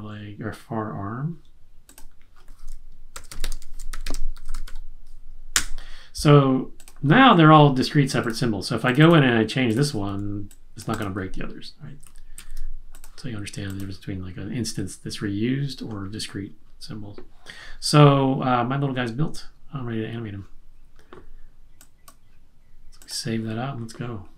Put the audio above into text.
leg or forearm. So now they're all discrete separate symbols. So if I go in and I change this one, it's not going to break the others, right? So you understand the difference between like an instance that's reused or discrete symbols. So my little guy's built. I'm ready to animate him. So we save that out and let's go.